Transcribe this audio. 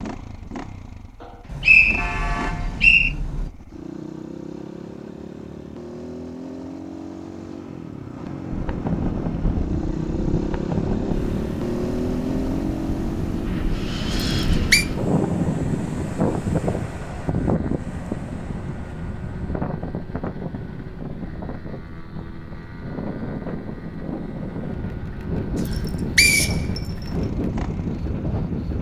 (no speech)